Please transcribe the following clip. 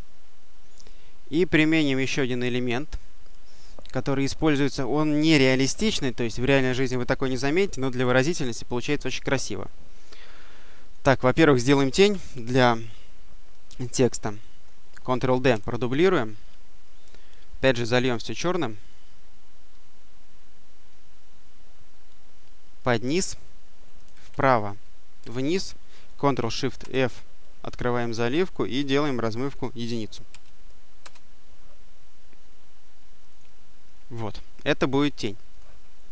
И применим еще один элемент, который используется. Он нереалистичный, то есть в реальной жизни вы такой не заметите, но для выразительности получается очень красиво. Так, во-первых, сделаем тень для текста. Ctrl-D продублируем. Опять же, зальем все черным. Под низ, вправо, вниз. Ctrl-Shift-F. Открываем заливку и делаем размывку единицу. Вот. Это будет тень.